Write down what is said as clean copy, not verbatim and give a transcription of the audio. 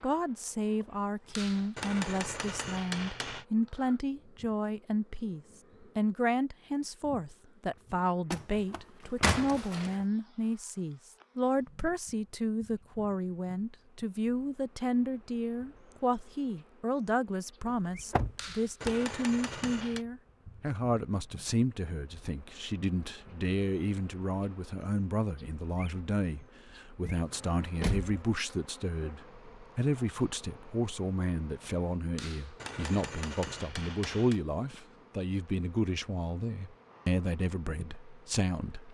God save our King, and bless this land in plenty, joy, and peace, and grant henceforth that foul debate 'twixt noble men may cease. Lord Percy to the quarry went, to view the tender deer. Quoth he, Earl Douglas promised this day to meet me here. How hard it must have seemed to her to think she didn't dare even to ride with her own brother in the light of day, without starting at every bush that stirred, at every footstep, horse or man, that fell on her ear. You've not been boxed up in the bush all your life, though you've been a goodish while there. Ere they'd ever bred, sound,